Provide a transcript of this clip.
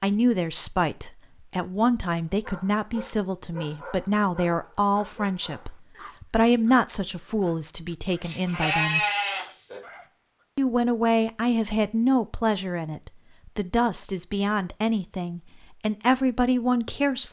I knew their spite. At one time they could not be civil to me, but now they are all friendship. But I am not such a fool as to be taken in by them. Since you went away I have had no pleasure in it. The dust is beyond anything, and everybody one cares